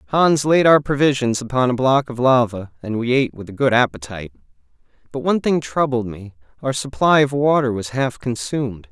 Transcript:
Hans laid our provisions upon a block of lava, and we ate with a good appetite. But one thing troubled me. Our supply of water was half consumed.